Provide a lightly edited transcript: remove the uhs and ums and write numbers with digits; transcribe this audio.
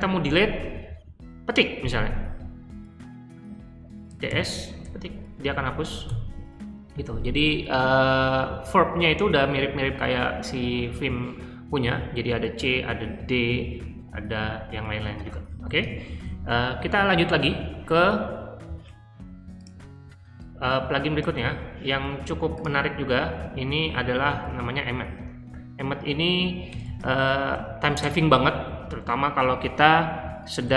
kita mau delete, petik misalnya ds, petik, dia akan hapus gitu. Jadi verbnya itu udah mirip-mirip kayak si Vim punya, jadi ada C, ada D, ada yang lain-lain juga. Oke. Kita lanjut lagi ke plugin berikutnya yang cukup menarik juga. Ini adalah namanya Emmet. Emmet ini time saving banget, terutama kalau kita sedang